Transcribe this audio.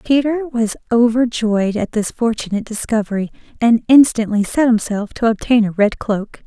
Peter was overjoyed at this fortunate discovery, and instantly set himself to obtain a red cloak.